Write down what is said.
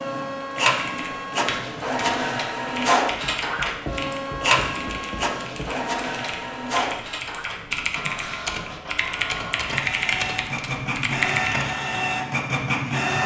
(no speech)